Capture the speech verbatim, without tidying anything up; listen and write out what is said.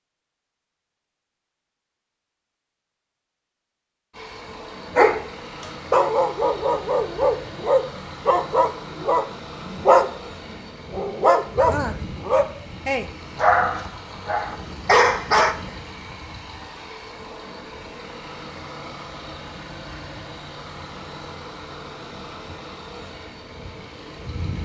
Ah, hey.